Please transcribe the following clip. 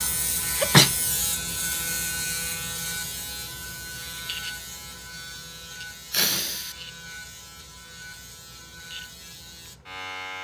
(no speech)